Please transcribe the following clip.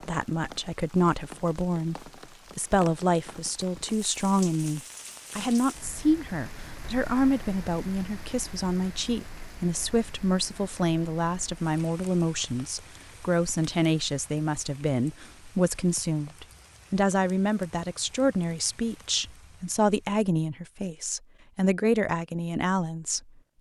That much I could not have forborne. The spell of life was still too strong in me. I had not seen her, but her arm had been about me and her kiss was on my cheek. In the swift, merciful flame, the last of my mortal emotions, gross and tenacious they must have been, was consumed. And as I remembered that extraordinary speech, and saw the agony in her face, and the greater agony in Alan's,